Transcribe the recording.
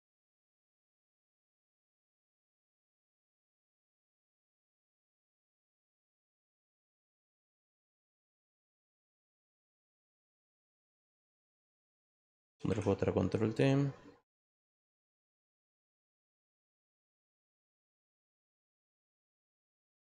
Underwater control team.